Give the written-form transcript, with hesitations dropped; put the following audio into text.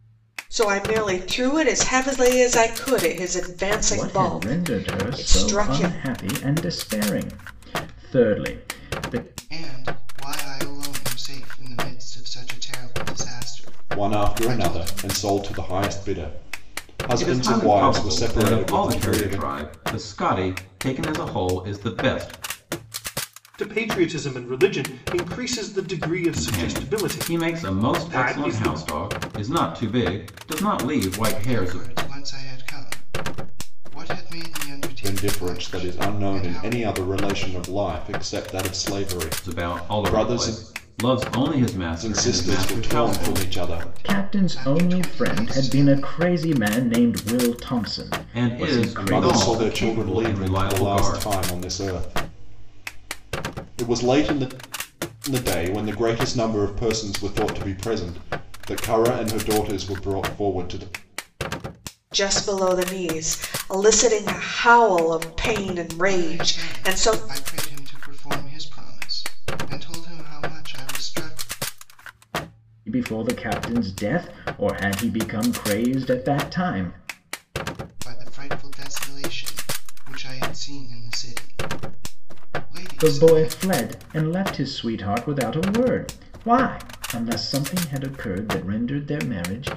So I merely threw it as heavily as I could at his advancing bulk. What had rendered her so unhappy and despairing? Thirdly, and why I alone am safe in the midst of such a terrible disaster. One after another, and sold to the highest bidder. Husbands and wives were separated with all the Terrier tribe. The Scottie, taken as a whole, is the best. The patriotism and religion increases the degree of suggestibility. He makes a most excellent house dog, is not too big, does not leave white hairs. Whence I had come. What had made me undertake indifference that is unknown in any other relation of life except that of slavery. It's about all the brothers loves only his master and sisters were torn from each other. Captain's only friend had been a crazy man named Will Thompson, and mothers saw their children leave for the last time on this earth. It was late in the day, when the greatest number of persons were thought to be present, that Currer and her daughters were brought forward to just below the knees, eliciting a howl of pain and rage, and so I prayed him to perform his promise, and told him how much I was struck. Before the captain's death, or had he become crazed at that time? By the frightful desolation which I had seen in the city. The boy fled and left his sweetheart without a word. Why? Unless something had occurred that rendered their marriage